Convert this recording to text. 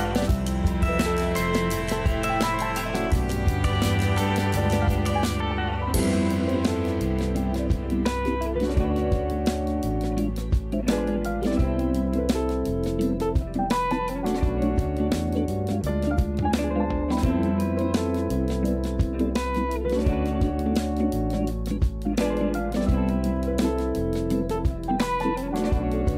(no speech)